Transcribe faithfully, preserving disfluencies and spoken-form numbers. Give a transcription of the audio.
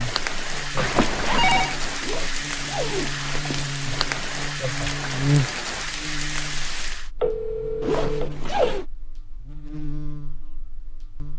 (no speech)